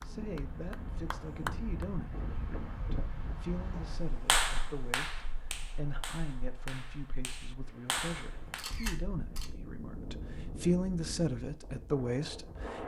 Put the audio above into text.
Say, that fits like a T, don't it? Feeling the set of it at the waist and eyeing it from a few paces with real pleasure. T, don't it? He remarked, feeling the set of it at the waist